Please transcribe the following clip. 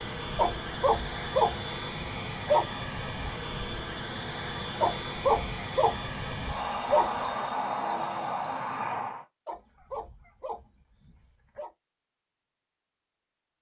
(no speech)